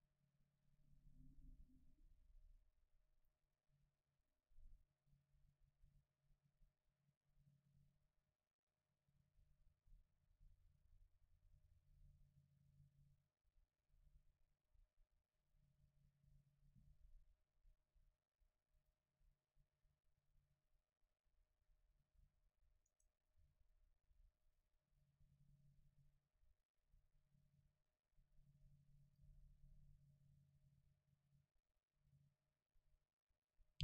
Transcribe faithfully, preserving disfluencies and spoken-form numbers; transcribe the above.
(no speech)